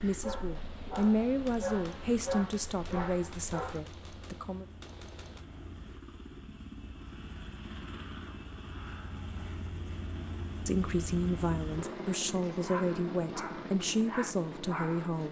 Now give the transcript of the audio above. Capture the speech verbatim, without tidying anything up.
Missus Wu, and Mary Oiseau hastened to stop and raise the sufferer. The comet increasing in violence, her shawl was already wet, and she resolved to hurry home.